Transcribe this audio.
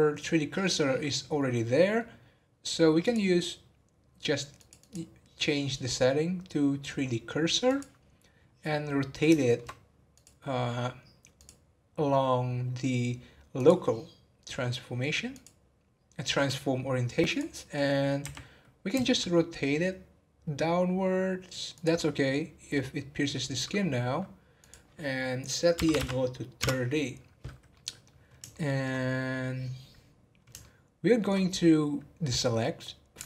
Our 3D cursor is already there, so we can just change the setting to 3D cursor and rotate it along the local transform orientations, and we can just rotate it downwards. That's okay if it pierces the skin now, and set the angle to 30. And we are going to deselect